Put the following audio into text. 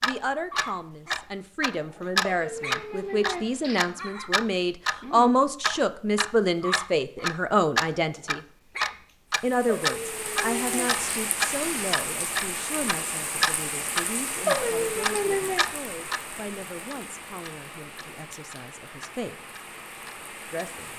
The utter calmness and freedom from embarrassment with which these announcements were made almost shook Miss Belinda's faith in her own identity. In other words, I had not stooped so low as to assure myself of the reader's belief in the probability of the story by never once calling on him for the exercise of his faith. Dressing